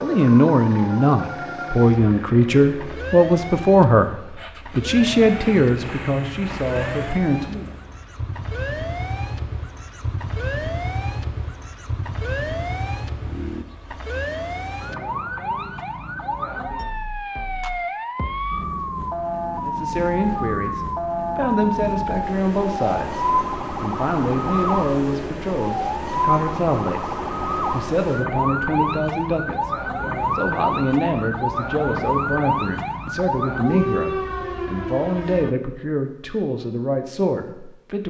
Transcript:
Leonora knew not, poor young creature, what was before her, but she shed tears because she saw her parents weep. Necessary inquiries found them satisfactory on both sides, and finally Leonora was betrothed to Carlos who settled upon her 20,000 ducats. So hotly enamored was the jealous old bridegroom, concerted with the negro, and the following day they procured tools of the right sort, fit to